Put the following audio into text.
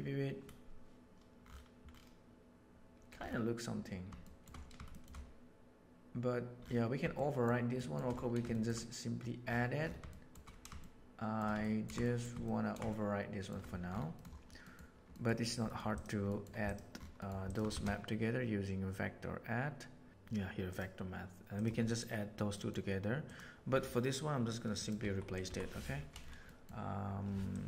Vivid. Kind of looks something. But yeah, we can override this one, or we can just simply add it. I just wanna override this one for now, but it's not hard to add those map together using vector add. Yeah, here vector math, and we can just add those two together. But for this one, I'm just gonna simply replace it. Okay.